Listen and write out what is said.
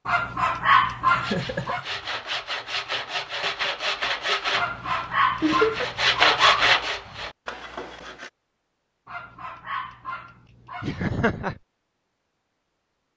(no speech)